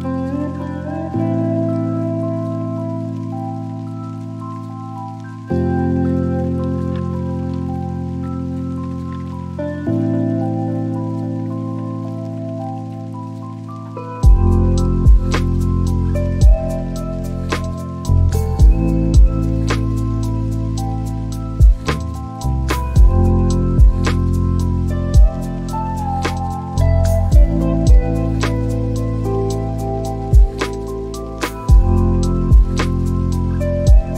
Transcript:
(no speech)